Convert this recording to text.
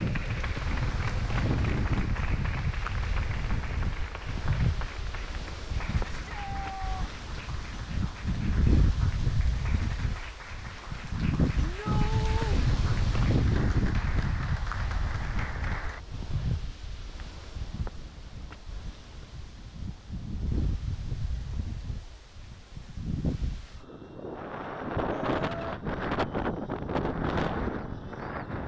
(no speech)